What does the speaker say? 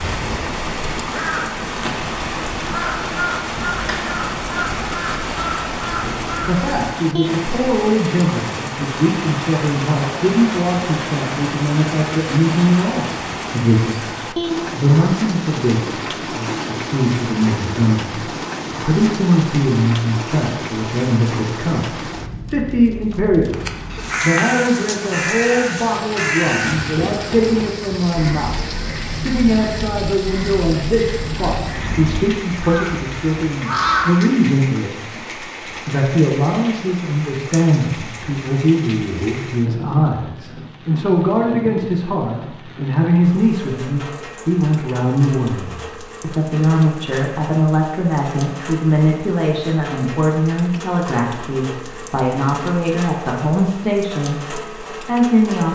Perhaps it was the poor old gentleman, whose weak and shuddering heart didn't want his family to manufacture anything at all. Yes, the mountain for death was soon to be made known. Every human being in fact was then that would come. 50 imperials. Then I would drink a whole bottle of rum without taking it from my mouth, sitting outside the window on this spot. He speaks and spoke to the children in English, that he allows his understanding to overrule his eyes. And so, guarded against his heart, and having his niece with him, he went round the world. The thermometer of an electromagnet through the manipulation of an ordinary telegraph key by an operator at the home station, as in the